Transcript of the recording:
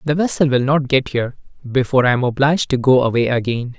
The vessel will not get here before I am obliged to go away again.